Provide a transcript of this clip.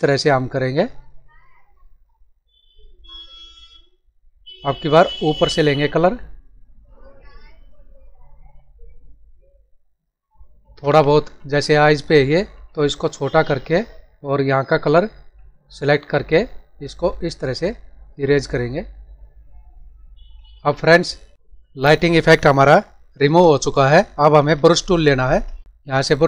तरह से हम करेंगे। अब की बार ऊपर से लेंगे कलर, थोड़ा बहुत जैसे आइज पे है तो इसको छोटा करके और यहाँ का कलर सिलेक्ट करके इसको इस तरह से इरेज करेंगे। अब फ्रेंड्स लाइटिंग इफेक्ट हमारा रिमूव हो चुका है। अब हमें ब्रश टूल लेना है। यहाँ से